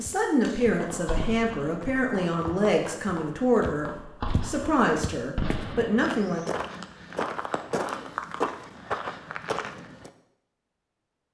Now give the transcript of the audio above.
The sudden appearance of a hamper, apparently on legs, coming toward her, surprised her, but nothing like that.